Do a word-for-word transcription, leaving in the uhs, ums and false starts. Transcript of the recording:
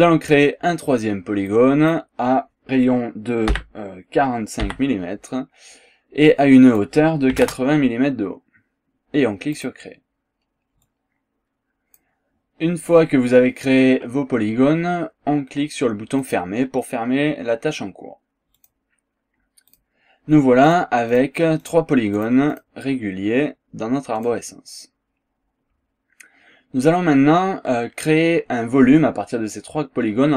Nous allons créer un troisième polygone à rayon de euh, quarante-cinq millimètres et à une hauteur de quatre-vingts millimètres de haut. Et on clique sur créer. Une fois que vous avez créé vos polygones, on clique sur le bouton fermer pour fermer la tâche en cours. Nous voilà avec trois polygones réguliers dans notre arborescence. Nous allons maintenant euh, créer un volume à partir de ces trois polygones